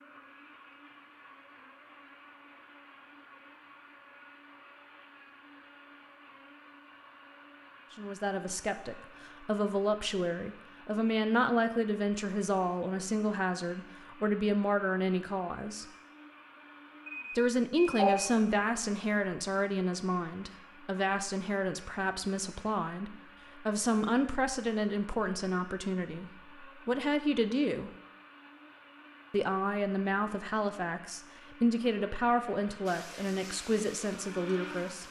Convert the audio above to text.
Was that of a skeptic, of a voluptuary, of a man not likely to venture his all on a single hazard, or to be a martyr in any cause. There was an inkling of some vast inheritance already in his mind, a vast inheritance perhaps misapplied, of some unprecedented importance and opportunity. What had he to do? The eye and the mouth of Halifax indicated a powerful intellect and an exquisite sense of the ludicrous.